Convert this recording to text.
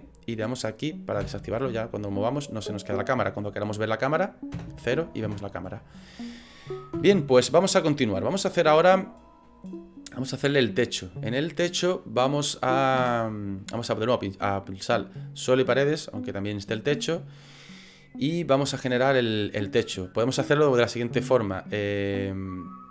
y le damos aquí para desactivarlo. Ya cuando movamos no se nos queda la cámara. Cuando queramos ver la cámara, 0 y vemos la cámara. Bien, pues vamos a continuar. Vamos a hacer ahora... Vamos a hacerle el techo. En el techo vamos a de nuevo a pulsar suelo y paredes, aunque también esté el techo. Y vamos a generar el techo. Podemos hacerlo de la siguiente forma.